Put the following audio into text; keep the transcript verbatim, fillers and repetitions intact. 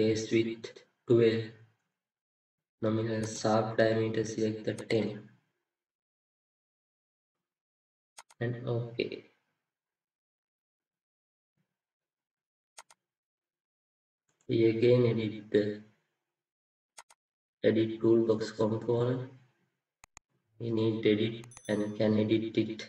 base width twelve, nominal shaft diameter select the ten, and okay. We again edit the edit toolbox component. We need to edit and can edit it